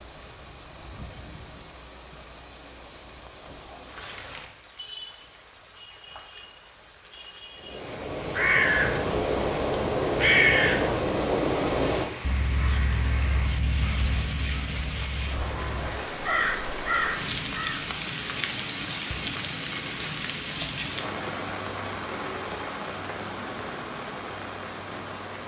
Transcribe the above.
(no speech)